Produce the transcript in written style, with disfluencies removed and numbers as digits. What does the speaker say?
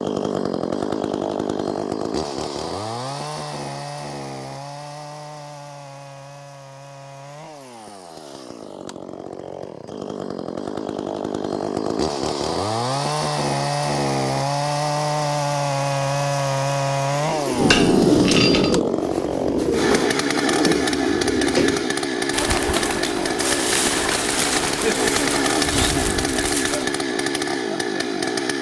(no speech)